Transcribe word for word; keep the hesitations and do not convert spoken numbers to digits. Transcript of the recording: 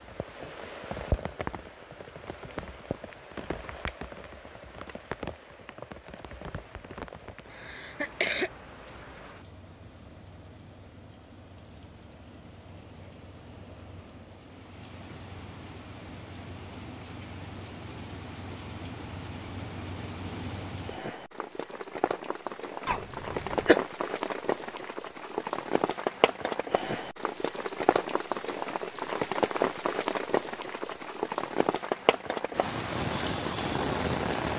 (no speech)